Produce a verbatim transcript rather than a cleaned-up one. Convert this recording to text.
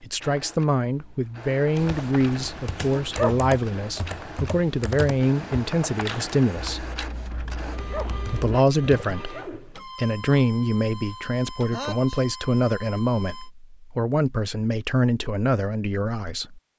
It strikes the mind with varying degrees of force or liveliness according to the varying intensity of the stimulus. But the laws are different. In a dream, you may be transported from one place to another in a moment, or one person may turn into another under your eyes.